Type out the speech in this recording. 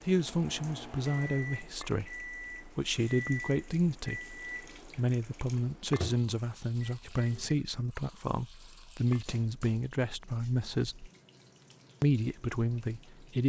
Thea's function was to preside over history, which she did with great dignity. Many of the prominent citizens of Athens were occupying seats on the platform, the meetings being addressed by Messrs. Mediate between the